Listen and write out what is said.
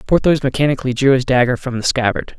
Porthos mechanically drew his dagger from the scabbard.